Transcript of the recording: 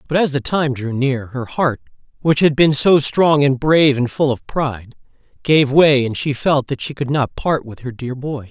But as the time drew near, her heart, which had been so strong and brave and full of pride, gave way, and she felt that she could not part with her dear boy.